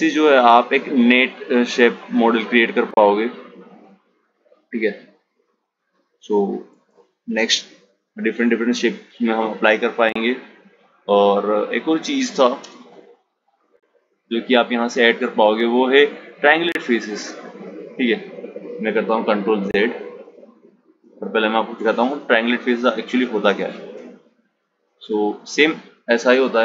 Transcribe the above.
जो है आप एक नेट शेप मॉडल क्रिएट कर पाओगे। ठीक है, सो नेक्स्ट डिफरेंट शेप में हम अप्लाई कर पाएंगे। और एक और चीज था जो कि आप यहाँ से ऐड कर पाओगे, वो है ट्रायंगुलेट फेसेस। ठीक है, मैं करता हूँ Ctrl Z और पहले मैं आपको दिखाता हूँ ट्रायंगुलेट फेसेस एक्चुअली होता क्या है। सो सेम ऐसा ही होता